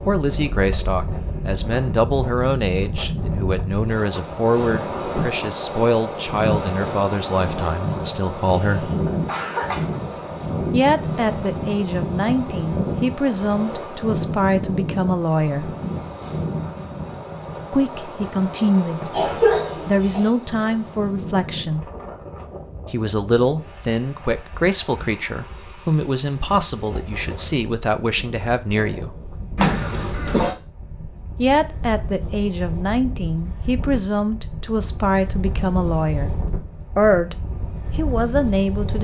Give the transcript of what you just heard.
Poor Lizzie Greystock, as men double her own age, and who had known her as a forward, capricious, spoiled child in her father's lifetime, would still call her. Yet at the age of 19, he presumed to aspire to become a lawyer. "Quick," he continued, "there is no time for reflection." He was a little, thin, quick, graceful creature, whom it was impossible that you should see without wishing to have near you. Yet at the age of 19, he presumed to aspire to become a lawyer. He was unable to